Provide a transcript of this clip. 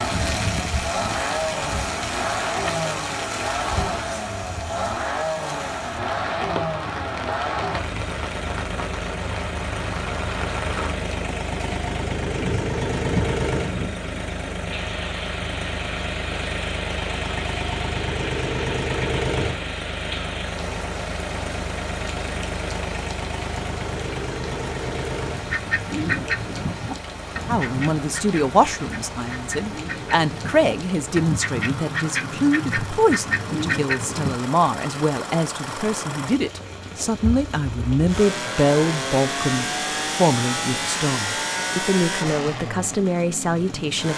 In one of the studio washrooms, I answered, and Craig has demonstrated that it is fluid poison which kills Stella Lamar as well as to the person who did it. Suddenly, I remembered Belle Balkan, formerly with Star. The newcomer, with the customary salutation of